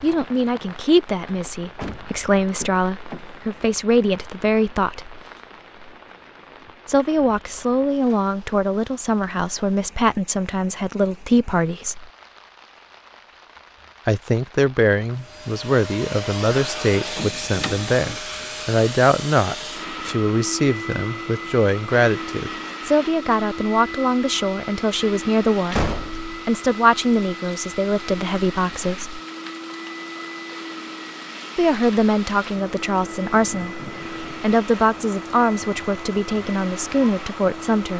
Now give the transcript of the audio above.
"You don't mean I can keep that, Missy?" exclaimed Estralla, her face radiant at the very thought. Sylvia walked slowly along toward a little summer house where Miss Patten sometimes had little tea parties. "I think their bearing was worthy of the mother state which sent them there, and I doubt not she will receive them with joy and gratitude." Sylvia got up and walked along the shore until she was near the wharf, and stood watching the negroes as they lifted the heavy boxes. Sylvia heard the men talking of the Charleston arsenal, and of the boxes of arms which were to be taken on the schooner to Fort Sumter.